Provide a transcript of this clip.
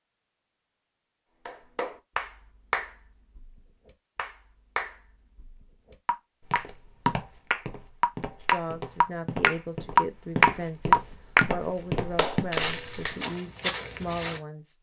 Dogs would not be able to get through the fences or over the rough ground, so she eased up the smaller ones